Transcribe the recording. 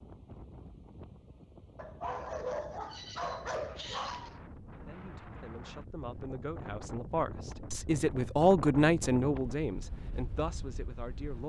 And shut them up in the goat house in the forest. Is it with all good knights and noble dames, and thus was it with our dear Lord.